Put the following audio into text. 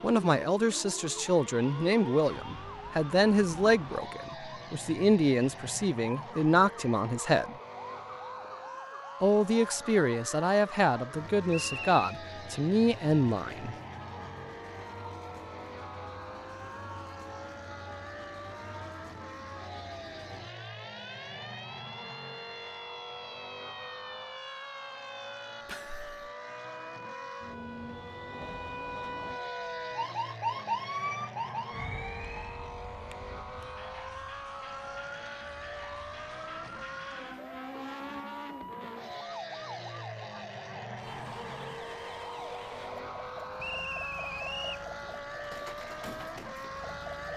One of my elder sister's children, named William, had then his leg broken, which the Indians perceiving, they knocked him on his head. Oh, the experience that I have had of the goodness of God to me and mine.